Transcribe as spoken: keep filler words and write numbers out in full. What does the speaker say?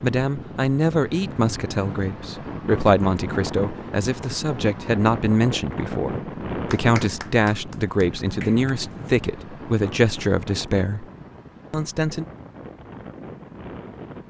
"Madame, I never eat muscatel grapes," replied Monte Cristo, as if the subject had not been mentioned before. The Countess dashed the grapes into the nearest thicket with a gesture of despair. "Constantin,